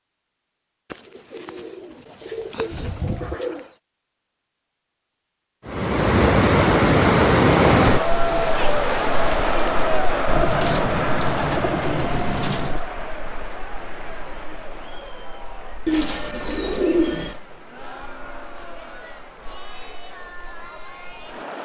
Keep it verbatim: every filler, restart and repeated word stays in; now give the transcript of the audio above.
(no speech)